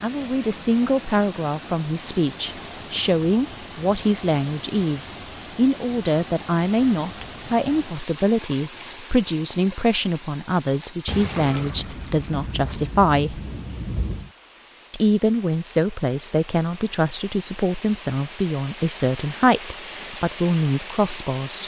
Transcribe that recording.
I will read a single paragraph from his speech, showing what his language is, in order that I may not, by any possibility, produce an impression upon others which his language does not justify. Even when so placed, they cannot be trusted to support themselves beyond a certain height, but will need crossbars